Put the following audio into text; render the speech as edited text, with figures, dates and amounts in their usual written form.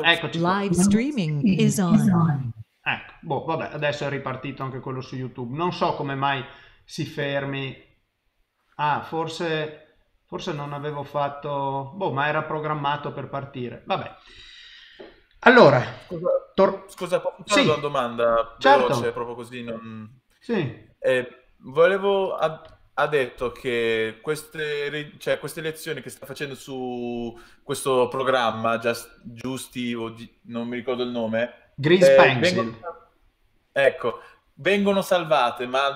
Eccoci qua. Live streaming is on. Ecco, boh, vabbè, adesso è ripartito anche quello su YouTube. Non so come mai si fermi. Ah, forse non avevo fatto... Boh, ma era programmato per partire. Vabbè. Allora... Scusa, posso fare una domanda veloce, proprio così? Sì. Ha detto che queste lezioni che sta facendo su questo programma, Giusti, non mi ricordo il nome, Grease Pencil, vengono salvate, ma